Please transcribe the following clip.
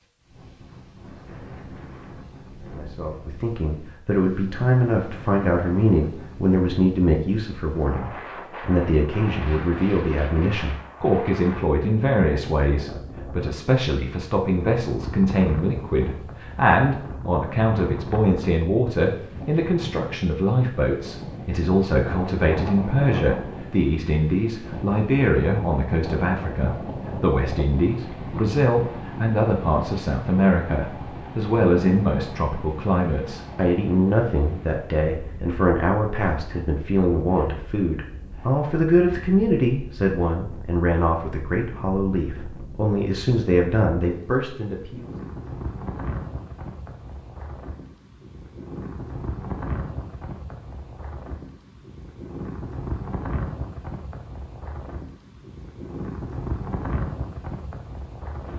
I softly thinking that it would be time enough to find out her meaning when there was need to make use of her warning, and that the occasion would reveal the admonition. Cork is employed in various ways, but especially for stopping vessels containing liquid, and, on account of its buoyancy in water, in the construction of lifeboats. It is also cultivated in Persia, the East Indies, Liberia on the coast of Africa, the West Indies, Brazil, and other parts of South America, as well as in most tropical climates. I had eaten nothing that day, and for an hour past had been feeling the want of food. "All for the good of the community," said one, and ran off with a great hollow leaf. Only as soon as they have done, they burst into peals.